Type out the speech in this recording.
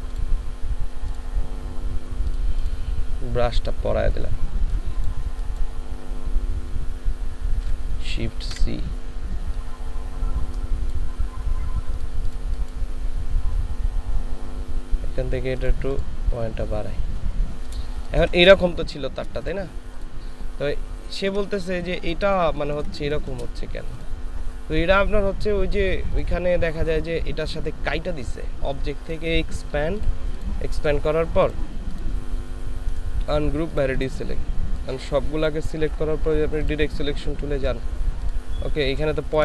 ব্রাশটা পরায় দিলাম শিফট সি এখান থেকে এটা একটু পয়েন্টটা বাড়াই এখন এরকম তো ছিল তারটা তাই না তো সে বলতেছে যে এটা মানে হচ্ছে এরকম হচ্ছে কেন তো এটা আপনার হচ্ছে ওই যে ওইখানে দেখা যায় যে এটার সাথে কাইটা দিছে অবজেক্ট থেকে এক্সপ্যান্ড করার পর আনগ্রুপ ভ্যারিটি সিলেক্ট কারণ সবগুলোকে সিলেক্ট করার পর আপনি ডিরেক্ট সিলেকশন টুলে যান ওকে এখানে তো